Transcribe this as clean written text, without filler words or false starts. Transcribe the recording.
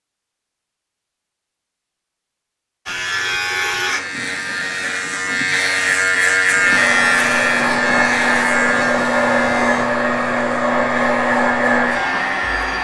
(no speech)